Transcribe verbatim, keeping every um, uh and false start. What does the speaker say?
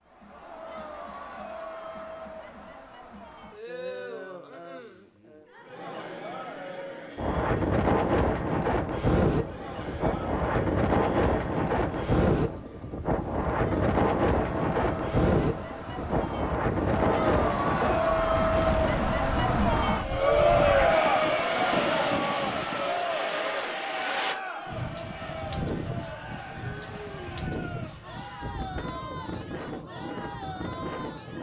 Ooh. Mm-mm.